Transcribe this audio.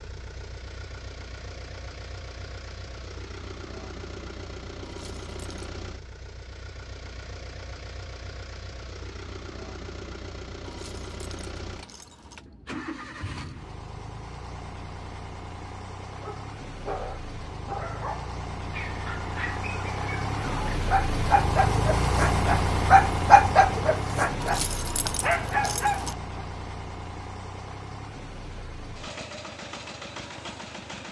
(no speech)